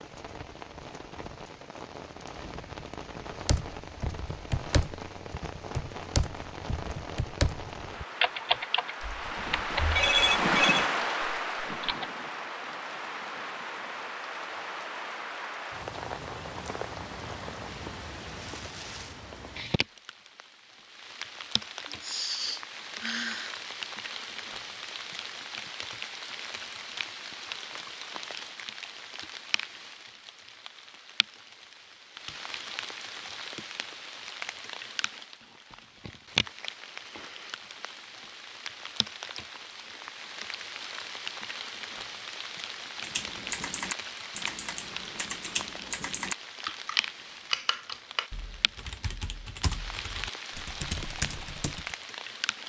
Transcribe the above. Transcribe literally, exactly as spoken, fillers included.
(no speech)